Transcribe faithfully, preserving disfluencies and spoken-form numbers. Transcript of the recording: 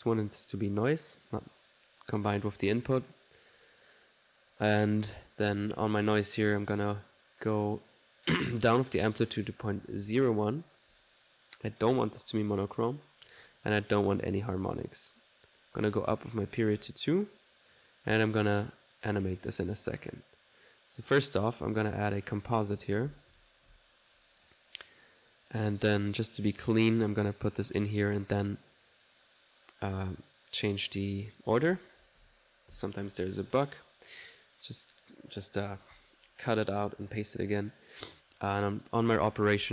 just want this to be noise, not combined with the input. And then on my noise here, I'm gonna go down with the amplitude to zero point zero one. I don't want this to be monochrome, and I don't want any harmonics. I'm gonna go up with my period to two, and I'm gonna animate this in a second. So first off, I'm gonna add a composite here. And then just to be clean, I'm gonna put this in here and then uh, change the order. Sometimes there's a bug. Just, just uh, cut it out and paste it again. Uh, and I'm on my operation.